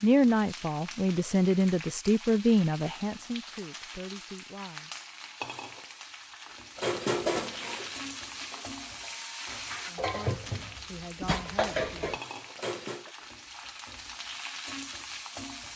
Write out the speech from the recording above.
Near nightfall we descended into the steep ravine of a handsome creek 30 feet wide. Who had gone ahead